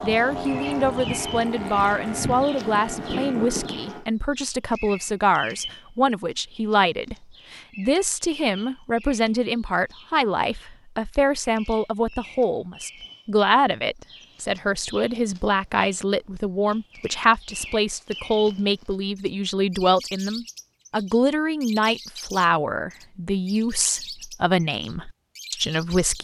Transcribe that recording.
There, he leaned over the splendid bar and swallowed a glass of plain whiskey and purchased a couple of cigars, one of which he lighted. This, to him, represented in part high life, a fair sample of what the whole must be. "Glad of it," said Hurstwood, his black eyes lit with a warmth which half displaced the cold make-believe that usually dwelt in them. "A glittering night flower, the use of a name. Of whiskey."